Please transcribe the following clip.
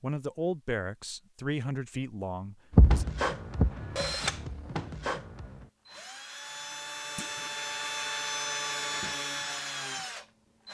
One of the old barracks, 300 feet long,